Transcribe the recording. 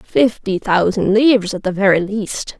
50,000 livres at the very least.